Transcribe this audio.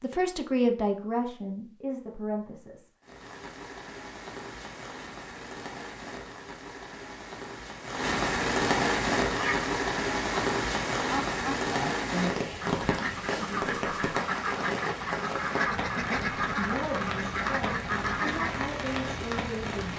The first degree of digression is the parenthesis.